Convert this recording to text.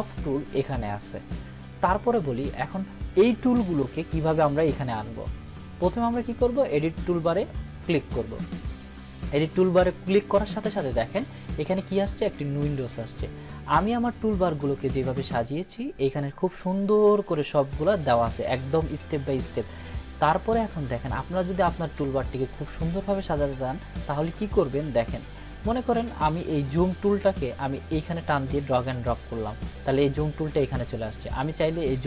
টুল এখানে আছে। তারপরে বলি এখন এই টুলগুলোকে কিভাবে আমরা এখানে আনব। প্রথমে আমরা কি করব, এডিট টুলবারে ক্লিক করব। এডিট টুলবারে ক্লিক করার সাথে সাথে দেখেন এখানে কি আসছে, একটি উইন্ডোজ আসছে। আমি আমার টুলবারগুলোকে যেভাবে সাজিয়েছি এখানে খুব সুন্দর করে সবগুলো দেওয়া আছে, একদম স্টেপ বাই স্টেপ। তারপরে এখন দেখেন আপনারা যদি আপনার টুলবারটিকে খুব সুন্দরভাবে সাজাতে চান তাহলে কি করবেন, দেখেন মনে করেন আমি এই জুম টুলটাকে আমি এইখানে টান দিয়ে ড্র্যাগ অ্যান্ড ড্রপ করলাম, তাহলে এই জুম টুলটা এখানে চলে আসছে। আমি চাইলে এই